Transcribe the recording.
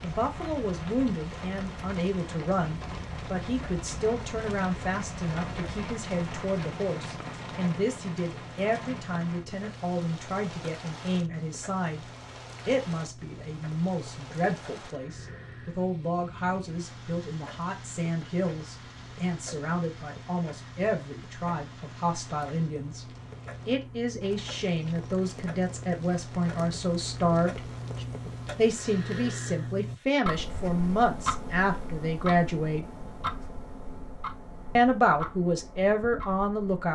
The buffalo was wounded and unable to run, but he could still turn around fast enough to keep his head toward the horse, and this he did every time Lieutenant Alden tried to get an aim at his side. It must be a most dreadful place, with old log houses built in the hot sand hills, and surrounded by almost every tribe of hostile Indians. It is a shame that those cadets at West Point are so starved. They seem to be simply famished for months after they graduate. And about who was ever on the lookout